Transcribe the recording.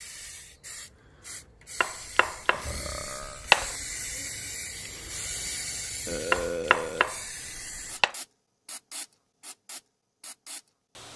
(no speech)